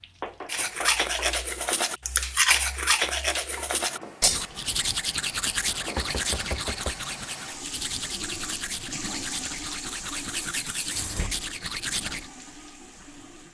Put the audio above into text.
(no speech)